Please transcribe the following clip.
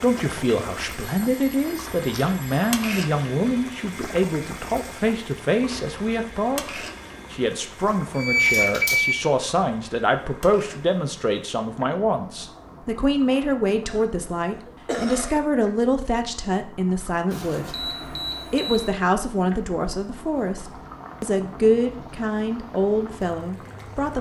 Don't you feel how splendid it is that a young man and a young woman should be able to talk face to face as we have talked? She had sprung from her chair as she saw signs that I proposed to demonstrate some of my wants. The Queen made her way toward this light and discovered a little thatched hut in the silent wood. It was the house of one of the dwarfs of the forest. He was a good, kind, old fellow, brought the